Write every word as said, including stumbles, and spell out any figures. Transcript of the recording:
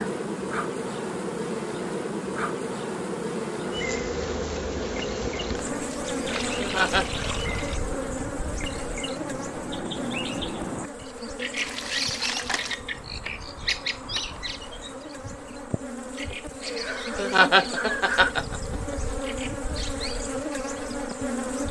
(no speech)